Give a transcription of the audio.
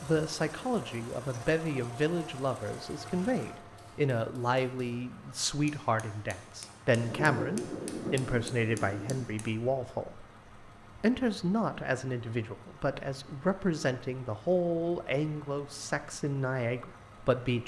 The psychology of a bevy of village lovers is conveyed in a lively, sweethearting dance. Ben Cameron, impersonated by Henry B. Walthall, enters not as an individual, but as representing the whole Anglo-Saxon Niagara. But be